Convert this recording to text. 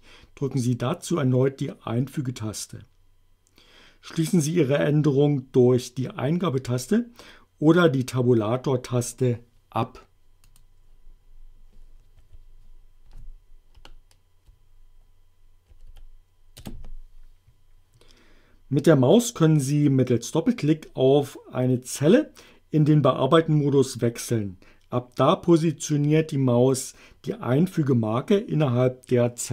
Drücken Sie dazu erneut die Einfügetaste. Schließen Sie Ihre Änderung durch die Eingabetaste oder die Tabulator-Taste ab. Mit der Maus können Sie mittels Doppelklick auf eine Zelle in den Bearbeiten-Modus wechseln. Ab da positioniert die Maus die Einfügemarke innerhalb der Zelle.